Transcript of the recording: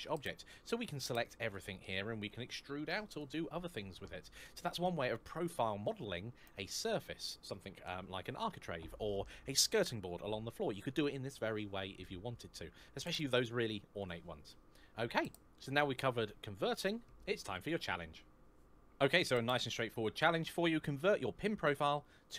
object. So we can select everything here and we can extrude out or do other things with it. So that's one way of profile modelling a surface, something like an architrave or a skirting board along the floor. You could do it in this very way if you wanted to, especially those really ornate ones. Okay, so now we've covered converting, it's time for your challenge. Okay, so a nice and straightforward challenge for you. Convert your pin profile